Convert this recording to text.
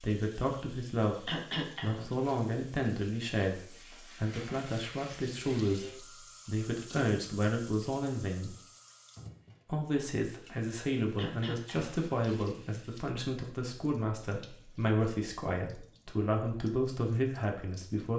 David talked to his love, not so long and tenderly shared, and the flutter shrugged his shoulders. David urged where it was all in vain. All this is as assailable and as justifiable as the punishment of the schoolmaster, my worthy squire, to allow him to boast of his happiness before